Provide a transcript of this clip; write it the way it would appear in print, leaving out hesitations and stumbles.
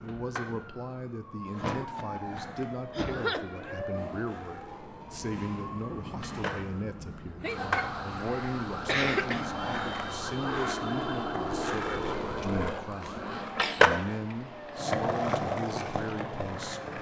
There was a reply that the intent fighters did not care for what happened rearward, saving that no hostile bayonets appeared. The northern Roxanthans guided the sinuous movement of the circle between the crowd, and men, slowing to his wary pace,